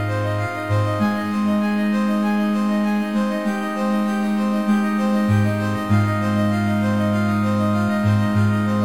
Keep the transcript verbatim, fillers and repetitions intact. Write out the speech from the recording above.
(no speech)